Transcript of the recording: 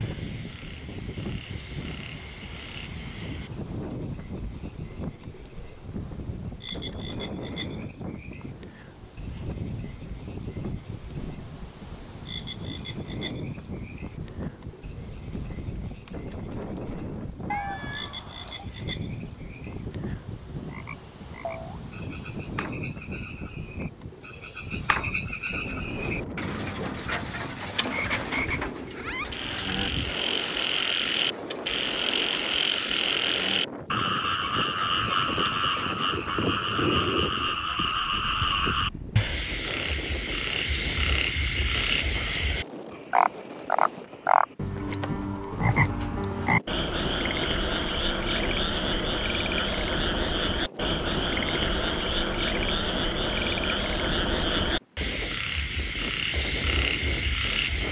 (no speech)